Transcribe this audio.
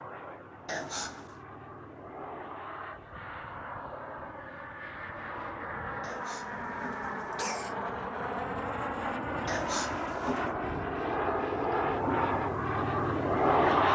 (no speech)